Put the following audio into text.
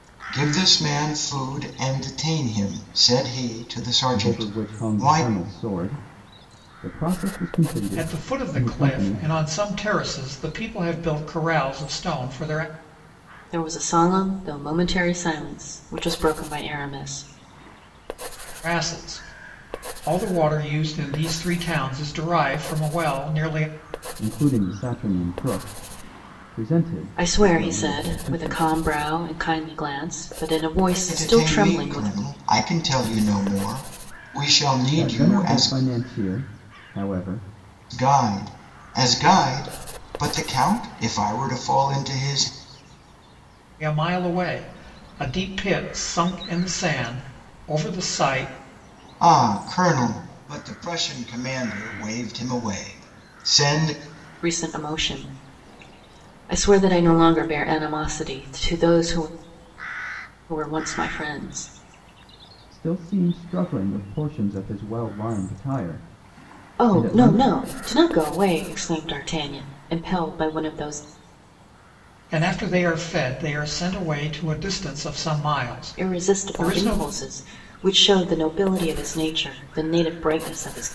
"Give this man food and detain him," said he to the sergeant. "Why?" The process was completed. At the foot of the cliff and on some terraces, the people have built corrals of stone for their... There was a solemn, though momentary silence, which was broken by Aramis. ...asses. All the water used in these 3 towns is derived from a well nearly... including the Saturnian brook, presented... I swear, he said, with a calm brow and kindly glance, but in a voice still trembling with... I can tell you no more. We shall need you as... financier, however... Guide. As guide? But the Count, if I were to fall into his... A mile away, a deep pit sunk in the sand, over the site... Ah, Colonel, but the Prussian commander waved him away. Send... Recent emotion. I swear that I no longer bear animosity to those who were once my friends. Still seems struggling with portions of his well-lined attire. Oh, no, no, do not go away, exclaimed D'Artagnan, impelled by one of those... And after they are fed, they are sent away to a distance of some miles. Irresistible impulses, which showed the nobility of his nature, the native brightness of his...